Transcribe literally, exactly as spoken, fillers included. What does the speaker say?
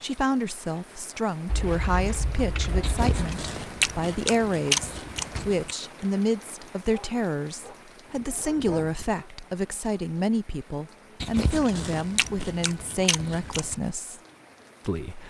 She found herself strung to her highest pitch of excitement by the air raids, which, in the midst of their terrors, had the singular effect of exciting many people and filling them with an insane recklessness.